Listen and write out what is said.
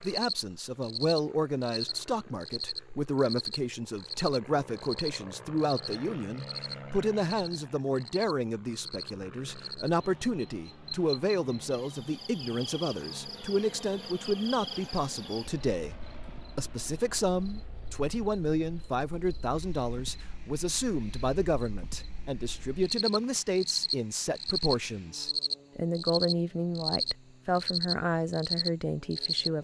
The absence of a well-organized stock market, with the ramifications of telegraphic quotations throughout the Union, put in the hands of the more daring of these speculators an opportunity to avail themselves of the ignorance of others to an extent which would not be possible today. A specific sum, $21,500,000, was assumed by the government and distributed among the states in set proportions. And the golden evening light fell from her eyes onto her dainty fichu of